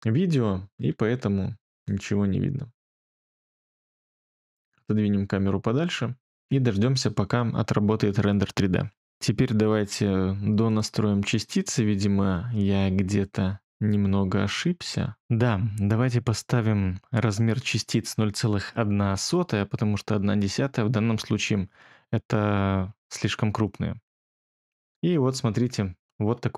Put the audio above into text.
видео, и поэтому ничего не видно. Отодвинем камеру подальше и дождемся, пока отработает рендер 3D. Теперь давайте донастроим частицы. Видимо, я где-то немного ошибся. Да, давайте поставим размер частиц 0,1, потому что 1/10 в данном случае это слишком крупные. И вот смотрите, вот такой